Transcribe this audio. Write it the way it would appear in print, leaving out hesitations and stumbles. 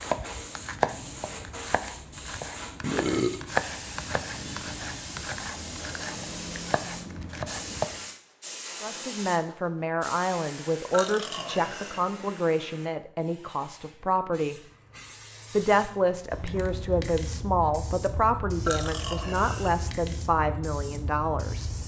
Trusted men from Mare Island with orders to check the conflagration at any cost of property. The death list appears to have been small, but the property damage was not less than $5 million.